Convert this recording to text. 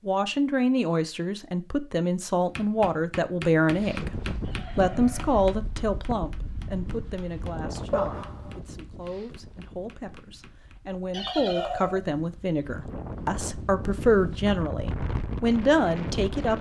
Wash and drain the oysters and put them in salt and water that will bear an egg. Let them scald till plump and put them in a glass jar with some cloves and whole peppers, and when cold, cover them with vinegar. Are preferred generally. When done, take it up